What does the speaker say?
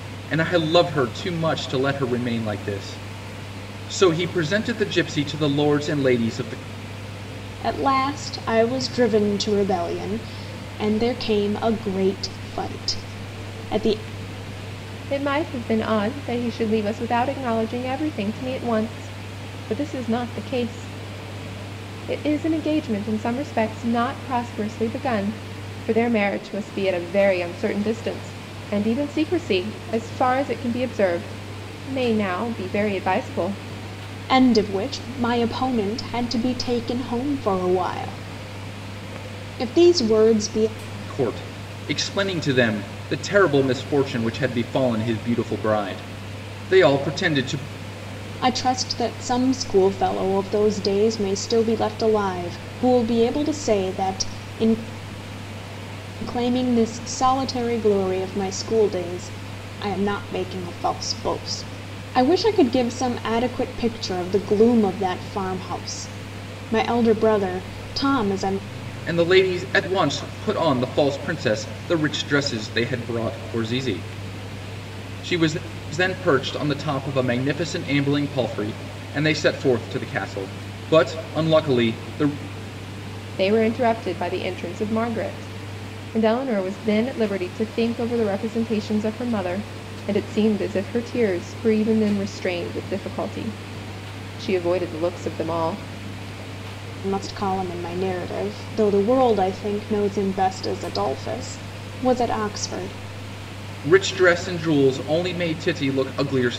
and I love her too much to let her remain like this. So he presented the gypsy to the lords and ladies of the... At last I was driven to rebellion, and there came a great fight. It might have been odd that he should leave us without acknowledging everything to me at once, but this is not the case. It is an engagement in some respects not prosperously begun, for their marriage must be at a very uncertain distance, and even secrecy, as far as it can be observed, may now be very advisable. End of which my opponent had to be taken home for a while. If these words be... Court, explaining to them the terrible misfortune which had befallen his beautiful bride. They all pretended to... I trust that some schoolfellow of those days may still be left alive, who will be able to say that, in claiming this solitary glory of my school days, I am not making a false boast. I wish I could give some adequate picture of the gloom of that farmhouse. My elder brother, Tom, And the ladies at once put on the false princess the rich dresses they had brought for Zizi. She was then perched on the top of a magnificent ambling palfrey, and they set forth to the castle. But, unluckily, They were interrupted by the entrance of Margaret, and Elinor was then at liberty to think over the representations of her mother, and it seemed as if her tears were even then restrained with difficulty. She avoided the looks of them all. I must call him in my narrative, though the world, I think, knows him best as Adolphus, was at Oxford. Rich dress and jewels only made Titty look uglier.